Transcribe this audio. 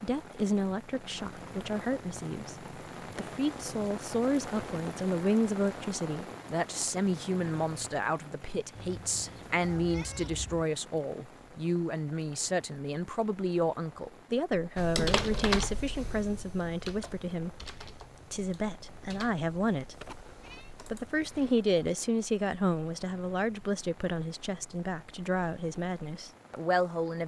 Death is an electric shock which our heart receives. The freed soul soars upwards on the wings of electricity. That semi-human monster out of the pit hates and means to destroy us all. You and me, certainly, and probably your uncle. The other, however, retains sufficient presence of mind to whisper to him, "'Tis a bet, and I have won it." But the first thing he did as soon as he got home was to have a large blister put on his chest and back to draw out his madness. A well hole in a